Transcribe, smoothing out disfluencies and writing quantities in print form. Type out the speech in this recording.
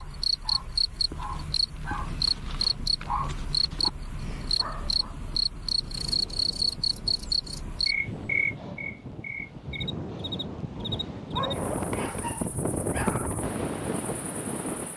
(no speech)